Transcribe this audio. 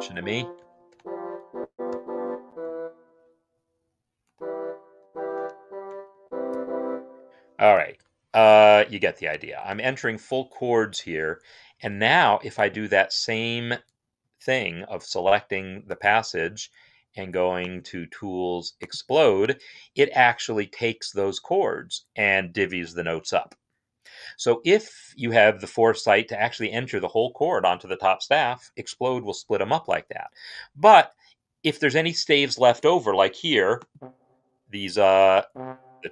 شنمي all right, you get the idea. I'm entering full chords here, and now if I do that same thing of selecting the passage and going to Tools, Explode, it actually takes those chords and divvies the notes up. So if you have the foresight to actually enter the whole chord onto the top staff, Explode will split them up like that. But if there's any staves left over, like here, these the